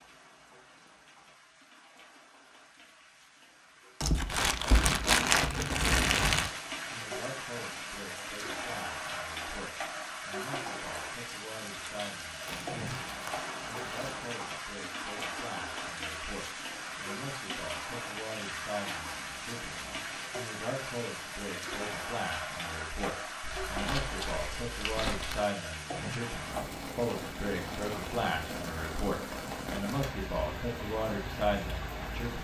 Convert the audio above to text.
Flash on the report. And the monkey ball, touch the water beside them.